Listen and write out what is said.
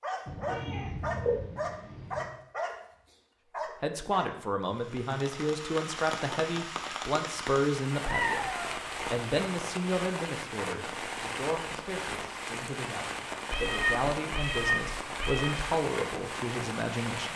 Head squatted for a moment behind his heels to unstrap the heavy, blunt spurs in the patio. And then the senior administrator, the door conspicuous into the night. The legality and business was intolerable to his imagination.